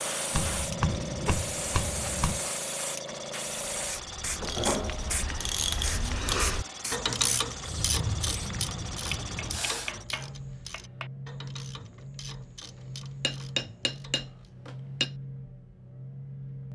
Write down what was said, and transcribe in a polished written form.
(no speech)